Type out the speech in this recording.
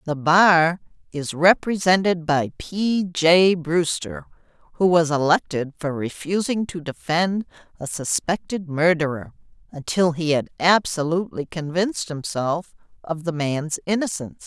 The bar is represented by P.J. Brewster, who was elected for refusing to defend a suspected murderer until he had absolutely convinced himself of the man's innocence.